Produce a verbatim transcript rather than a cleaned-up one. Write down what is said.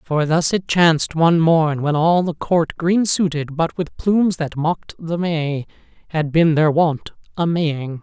For thus it chanced one morn, when all the court, green-suited, but with plumes that mocked the May, had been their wont a Maying.